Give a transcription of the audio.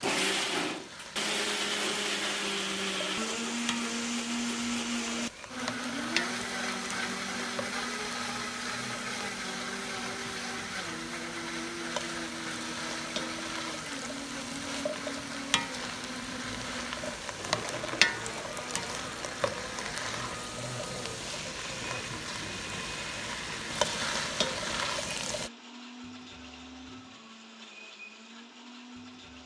(no speech)